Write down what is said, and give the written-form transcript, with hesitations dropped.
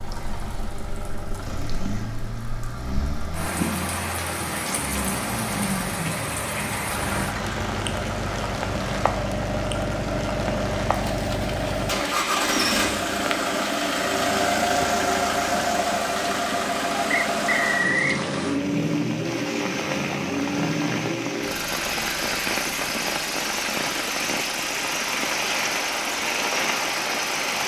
(no speech)